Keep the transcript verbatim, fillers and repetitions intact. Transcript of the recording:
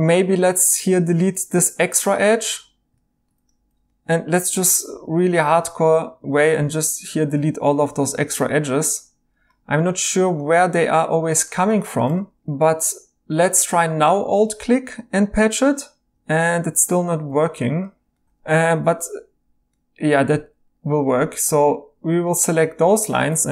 Maybe let's here delete this extra edge. And let's just really hardcore way and just here delete all of those extra edges. I'm not sure where they are always coming from, but let's try now alt click and patch it. And it's still not working. Uh, but yeah, that will work. So we will select those lines